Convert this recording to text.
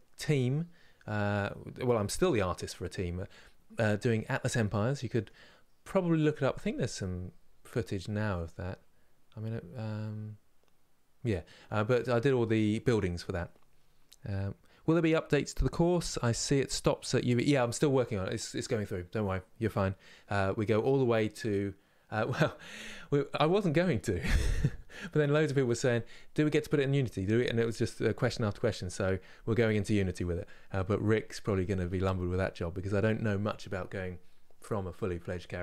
team. Well, I'm still the artist for a team doing Atlas Empires. You could probably look it up. I think there's some footage now of that. I mean, yeah, but I did all the buildings for that. Will there be updates to the course? I see it stops at UV. Yeah, I'm still working on it. It's going through. Don't worry, you're fine. We go all the way to. Well, I wasn't going to, but then loads of people were saying, "Do we get to put it in Unity? Do we?" And it was just question after question. So we're going into Unity with it. But Rick's probably going to be lumbered with that job because I don't know much about going from a fully fledged character